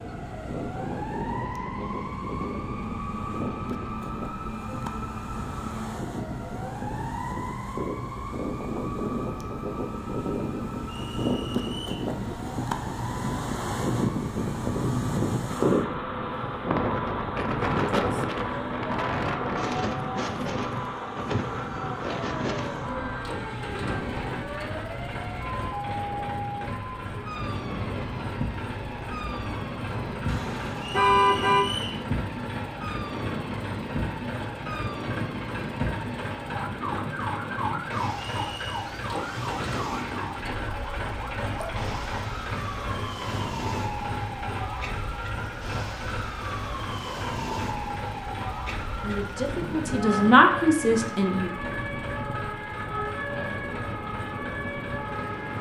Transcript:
The difficulty does not consist in